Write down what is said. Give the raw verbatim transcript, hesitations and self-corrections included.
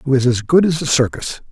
was as good as a circus.